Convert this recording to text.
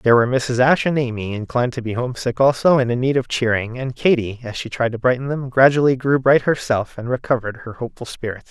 There were Mrs. Ashe and Amy, inclined to be homesick also and in need of cheering, and Katy, as she tried to brighten them, gradually grew bright herself and recovered her hopeful spirits.